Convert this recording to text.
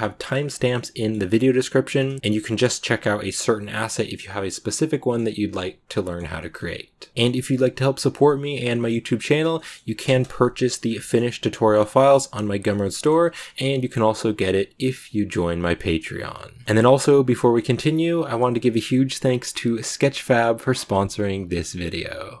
have timestamps in the video description, and you can just check out a certain asset if you have a specific one that you'd like to learn how to create. And if you'd like to help support me and my YouTube channel, you can purchase the finished tutorial files on my Gumroad store, and you can also get it if you join my Patreon. And then also, before we continue, I wanted to give a huge thanks to Sketchfab for sponsoring this video.